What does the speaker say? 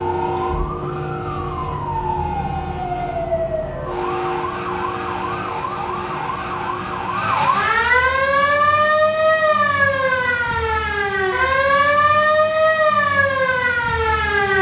(no speech)